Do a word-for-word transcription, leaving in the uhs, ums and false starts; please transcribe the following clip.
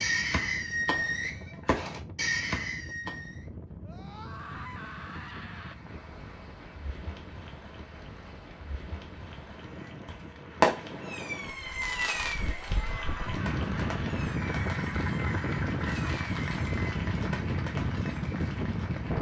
(no speech)